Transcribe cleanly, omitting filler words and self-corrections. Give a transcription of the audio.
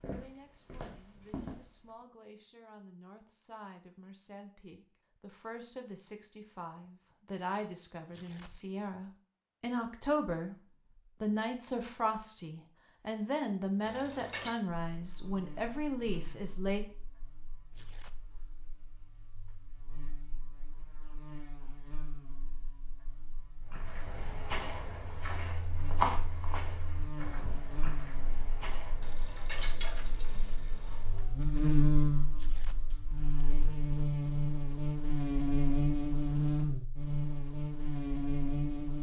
Early next morning, visit the small glacier on the north side of Merced Peak, the first of the 65 that I discovered in the Sierra. In October, the nights are frosty, and then the meadows at sunrise, when every leaf is laid.